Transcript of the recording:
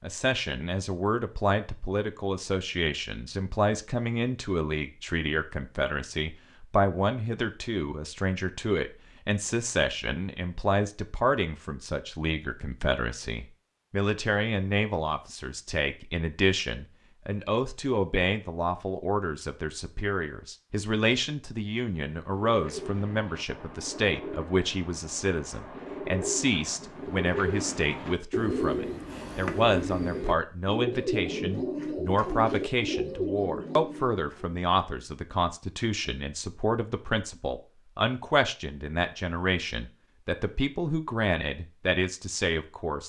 Accession, as a word applied to political associations, implies coming into a league, treaty, or confederacy by one hitherto a stranger to it, and secession implies departing from such league or confederacy. Military and naval officers take, in addition, an oath to obey the lawful orders of their superiors. His relation to the Union arose from the membership of the state of which he was a citizen, and ceased whenever his state withdrew from it. There was on their part no invitation nor provocation to war. Quote further from the authors of the Constitution in support of the principle, unquestioned in that generation, that the people who granted, that is to say, of course,